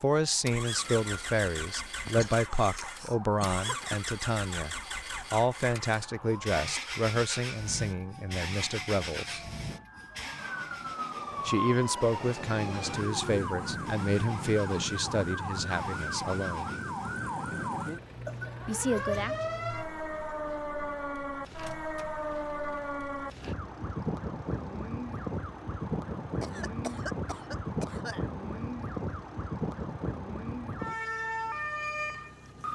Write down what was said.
Forest scene is filled with fairies, led by Puck, Oberon, and Titania, all fantastically dressed, rehearsing and singing in their mystic revels. She even spoke with kindness to his favorites and made him feel that she studied his happiness alone. You see a good act?